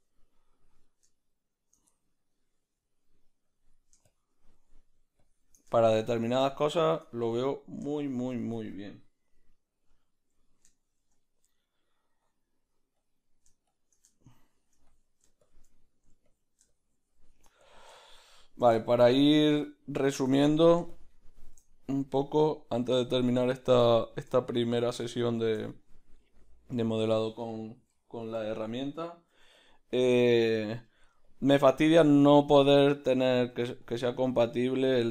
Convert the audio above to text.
Para determinadas cosas lo veo muy bien. Vale, para ir resumiendo un poco antes de terminar esta primera sesión de modelado con la herramienta, me fastidia no poder tener que sea compatible el